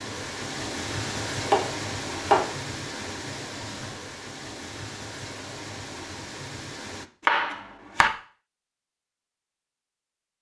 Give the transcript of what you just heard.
(no speech)